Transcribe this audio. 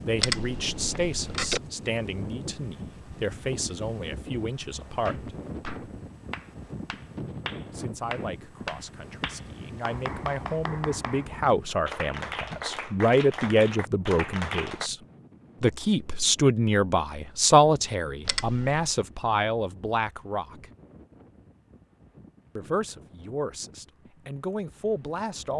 They had reached stasis, standing knee to knee, their faces only a few inches apart. Since I like cross-country skiing, I make my home in this big house our family has, right at the edge of the broken haze. The keep stood nearby, solitary, a massive pile of black rock. Reverse of your system, and going full blast all